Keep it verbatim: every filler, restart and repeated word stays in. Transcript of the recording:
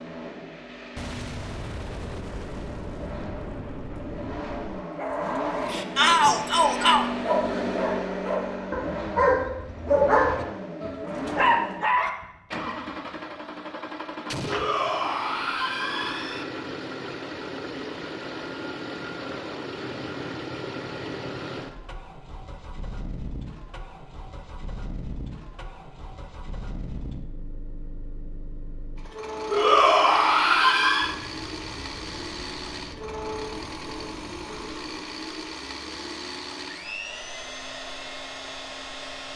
(no speech)